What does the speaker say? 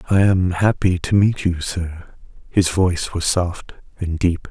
"I am happy to meet you, sir." His voice was soft and deep.